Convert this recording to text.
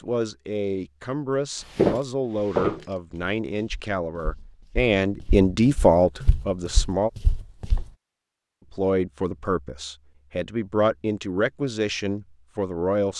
was a cumbrous muzzle loader of 9-inch caliber, and in default of the small deployed for the purpose, had to be brought into requisition for the Royal